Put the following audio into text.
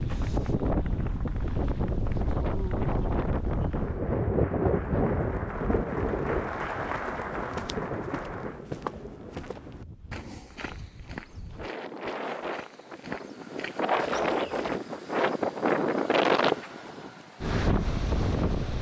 (no speech)